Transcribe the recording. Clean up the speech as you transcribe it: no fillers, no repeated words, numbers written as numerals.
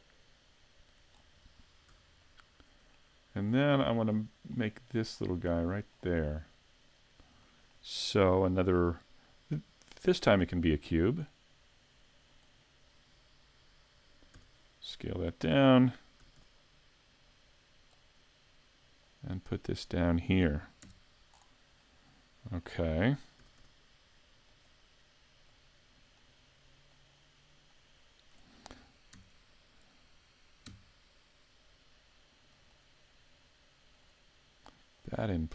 And then I want to make this little guy right there. So another, this time it can be a cube. Scale that down. And put this down here. Okay. That in